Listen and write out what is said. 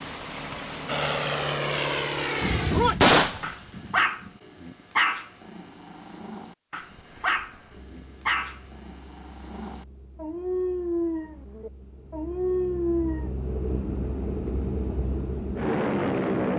(no speech)